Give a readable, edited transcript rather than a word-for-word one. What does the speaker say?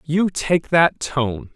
You take that tone.